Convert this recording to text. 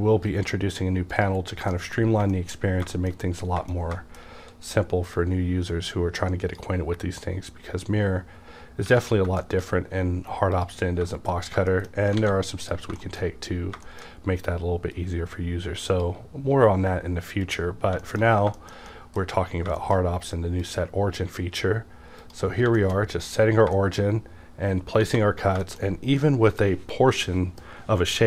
We'll be introducing a new panel to kind of streamline the experience and make things a lot more simple for new users who are trying to get acquainted with these things, because Mirror is definitely a lot different and Hardop than it is at Boxcutter, and there are some steps we can take to make that a little bit easier for users. So more on that in the future, but for now we're talking about Hardop and the new set origin feature. So here we are just setting our origin and placing our cuts, and even with a portion of a shape